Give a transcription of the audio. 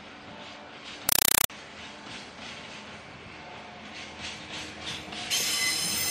(no speech)